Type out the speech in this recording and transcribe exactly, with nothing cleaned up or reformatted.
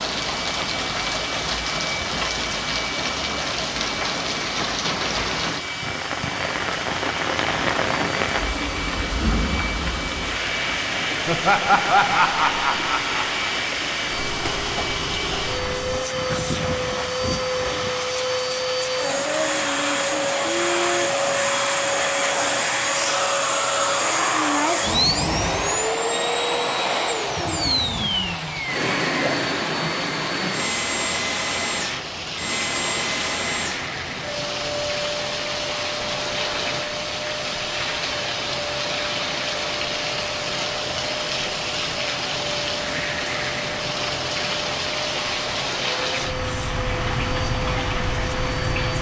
(no speech)